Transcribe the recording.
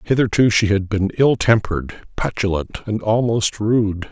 Hitherto she had been ill-tempered, petulant, and almost rude.